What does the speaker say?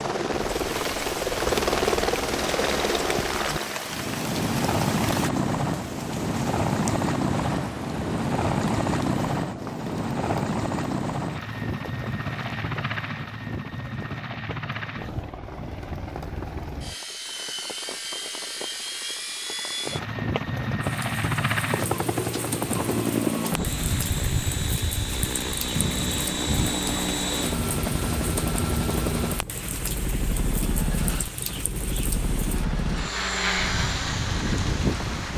(no speech)